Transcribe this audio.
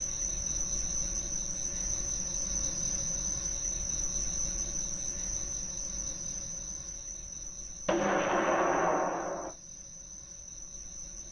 (no speech)